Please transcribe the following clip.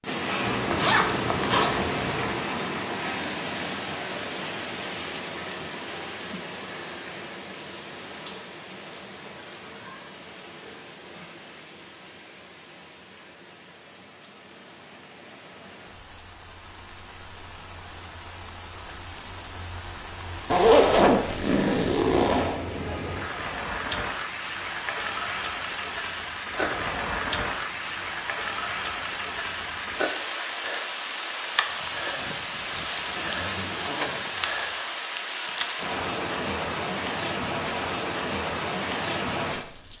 (no speech)